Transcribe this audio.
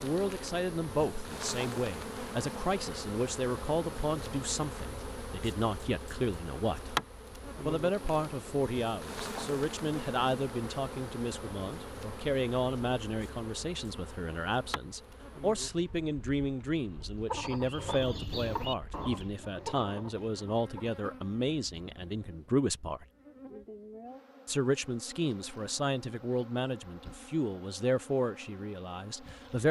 The world excited them both in the same way, as a crisis in which they were called upon to do something. They did not yet clearly know what. For the better part of 40 hours, Sir Richmond had either been talking to Miss Gramont, or carrying on imaginary conversations with her in her absence, or sleeping and dreaming dreams in which she never failed to play a part, even if at times it was an altogether amazing and incongruous part. Sir Richmond's schemes for a scientific world management of fuel was therefore, she realized, the very